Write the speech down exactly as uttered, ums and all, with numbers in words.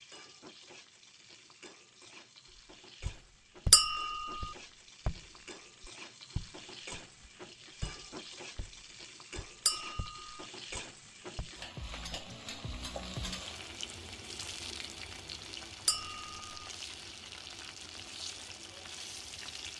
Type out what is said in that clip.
(no speech)